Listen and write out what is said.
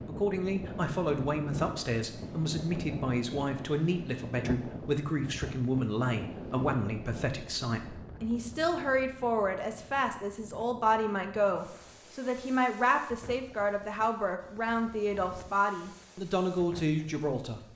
Accordingly, I followed Weymouth upstairs, and was admitted by his wife to a neat little bedroom where the grief-stricken woman lay, a wanly pathetic sight. And he still hurried forward as fast as his old body might go, so that he might wrap the safeguard of the hauberk round Theodulf's body. The Donegal to Gibraltar.